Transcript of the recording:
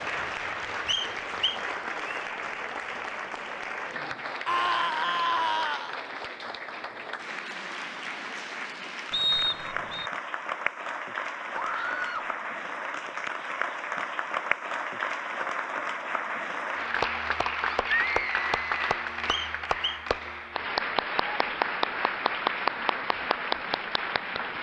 (no speech)